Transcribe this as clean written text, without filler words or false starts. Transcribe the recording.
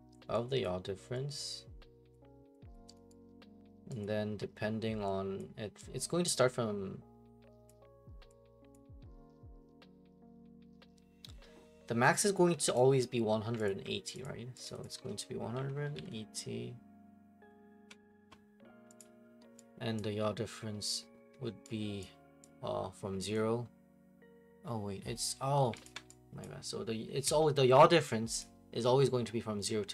of the yaw difference. And then depending on it, it's going to start from the max is going to always be 180, right? So it's going to be 180. And the yaw difference would be from 0. Oh wait, it's my bad. So it's always the yaw difference is always going to be from 0 to